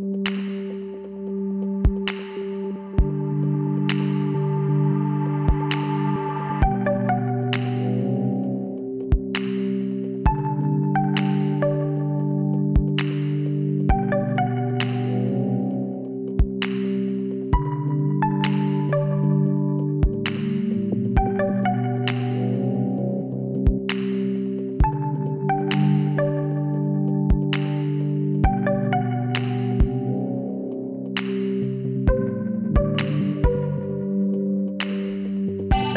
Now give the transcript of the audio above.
(no speech)